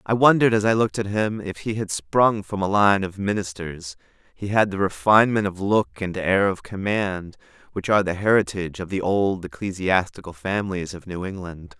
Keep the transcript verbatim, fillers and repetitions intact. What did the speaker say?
I wondered as I looked at him if he had sprung from a line of ministers. He had the refinement of look and air of command, which are the heritage of the old ecclesiastical families of New England.